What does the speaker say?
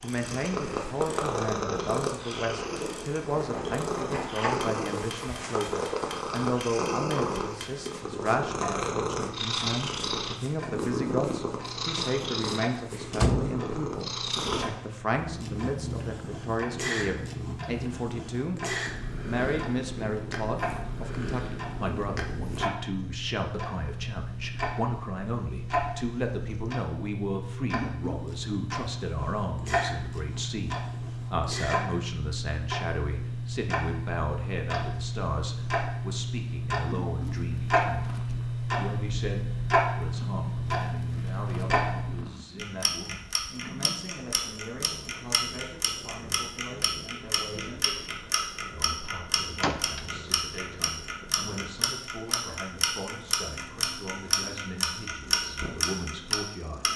To maintain its historical hand in the balance of the West till it was at length overthrown by the ambition of Clovis, and although unable to assist his rash and unfortunate kinsman, the king of the Visigoths, he saved the remains of his family and people, to protect the Franks in the midst of their victorious career. 1842, married Miss Mary Todd of Kentucky. My brother wanted to shout the cry of challenge, one cry only, to let the people know we were free robbers who trusted our arms in the great sea. I sat motionless and shadowy, sitting with bowed head under the stars, was speaking in a low and dreamy tone. What he said was harm, and now the other was in that room. In commencing electioneering, he cultivated the farming population and their wages. When the sun had fallen behind the forest, I crept along the jasmine hedges of the woman's courtyard